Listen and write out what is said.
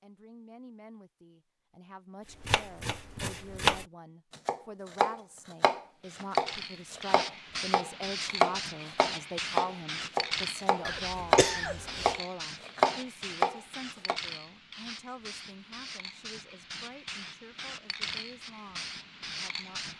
and bring many men with thee, and have much care, O dear red one, for the rattlesnake is not quicker to strike than is El Chivato, as they call him, to send a ball from his pistola. Lucy was a sensible girl, and until this thing happened, she was as bright and cheerful as the day is long, and had not a